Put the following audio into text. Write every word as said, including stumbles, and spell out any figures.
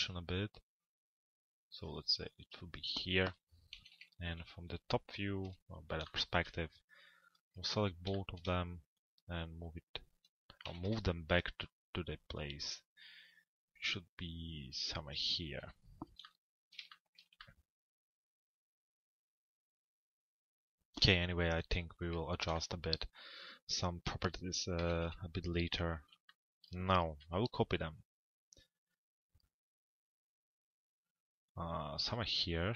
a bit. So let's say it will be here, and from the top view, or better perspective, we'll select both of them and move it, or move them back to, to their place. It should be somewhere here. Okay, anyway, I think we will adjust a bit some properties uh, a bit later. Now I will copy them. Uh, somewhere here,